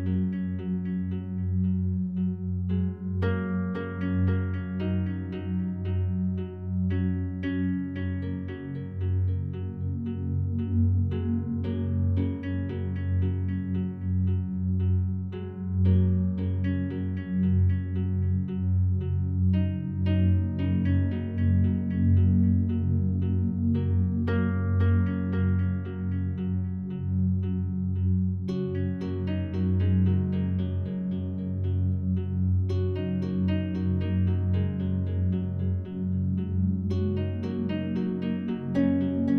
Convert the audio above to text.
(no speech)